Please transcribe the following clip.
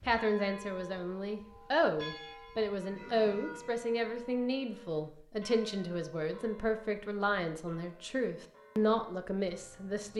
Catherine's answer was only, "Oh," but it was an O expressing everything needful, attention to his words and perfect reliance on their truth. Naught look amiss, the